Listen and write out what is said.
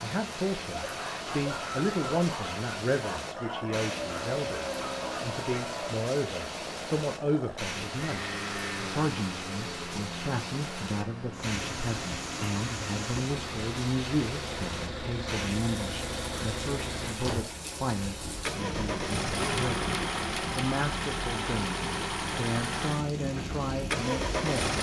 I have taught him to be a little wanton in that reverence which he owed to his elders, and to be, moreover, somewhat over-friendly with none. The sergeantry was fastened to that of the French peasant, and had been restored in his youth, that in case of an ambush, the first bullet fired would be the masterful game. They had tried and tried once more